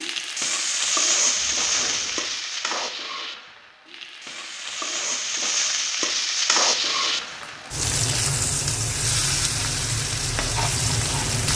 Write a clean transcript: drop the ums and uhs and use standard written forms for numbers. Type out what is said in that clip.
(no speech)